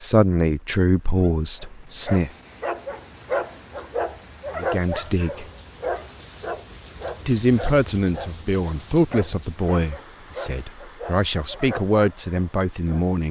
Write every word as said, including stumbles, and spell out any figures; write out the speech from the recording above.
Suddenly True paused, sniffed, and began to dig. "'Tis impertinent of Bill and thoughtless of the boy," he said, "for I shall speak a word to them both in the morning."